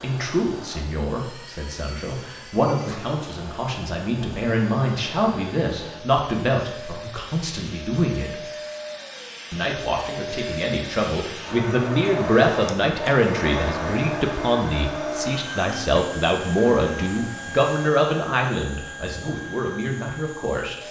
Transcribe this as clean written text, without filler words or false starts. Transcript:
"In truth, señor," said Sancho, "one of the counsels and cautions I mean to bear in mind shall be this, not to bet, for I'm constantly doing it. Night watching, or taking any trouble with the mere breath of knight errantry that is breathed upon thee, seest thyself without more ado governor of an island, as though it were a mere matter of course.